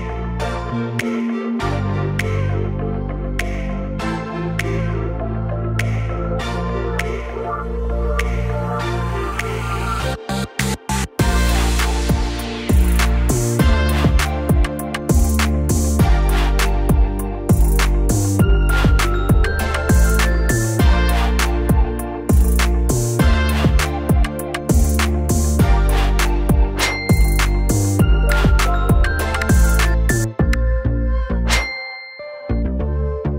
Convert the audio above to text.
(no speech)